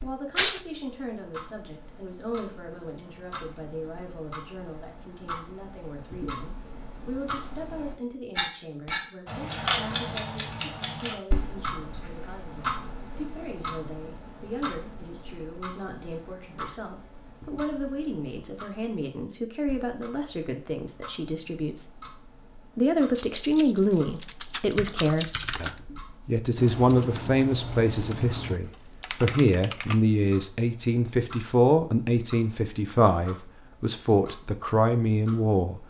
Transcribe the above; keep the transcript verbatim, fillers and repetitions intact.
While the conversation turned on this subject, and was only for a moment interrupted by the arrival of a journal that contained nothing worth reading, we will just step out into the antechamber, where Prince sacrifices six pillows and shoes for the kind. Two fairies were they. The younger, it is true, was not Dame Fortune herself, but one of the waiting maids of her handmaidens who carry about the lesser good things that she distributes. The other looked extremely gloomy. It was Care. Yet it is one of the famous places of history, for here, in the years eighteen fifty-four and eighteen fifty-five, was fought the Crimean War,